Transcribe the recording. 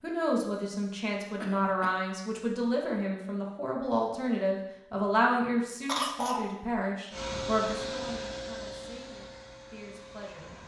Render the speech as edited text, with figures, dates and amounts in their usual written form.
Who knows whether some chance would not arise which would deliver him from the horrible alternative of allowing Ursu's father to perish, or of destroying the eternal Savior, fear's pleasure.